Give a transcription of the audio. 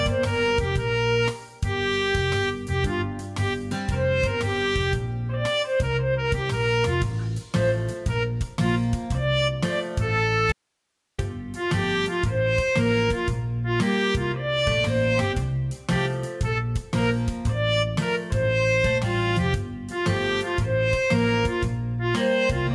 (no speech)